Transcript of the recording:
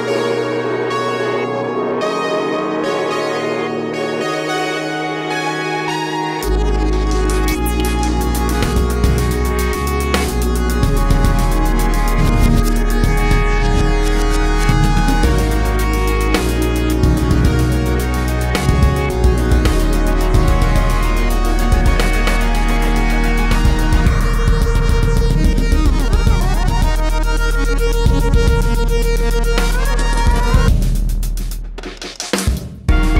(no speech)